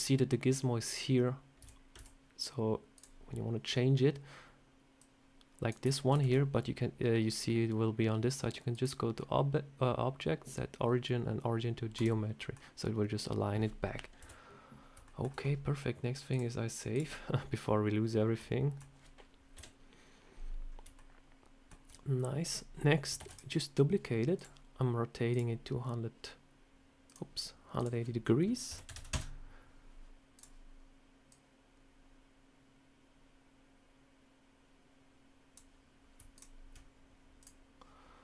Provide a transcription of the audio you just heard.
see that the gizmo is here. So when you want to change it, like this one here, but you can you see it will be on this side. You can just go to objects, set origin, and origin to geometry, so it will just align it back. Okay, perfect. Next thing is I save before we lose everything. Nice. Next, just duplicate it. I'm rotating it to 180 degrees.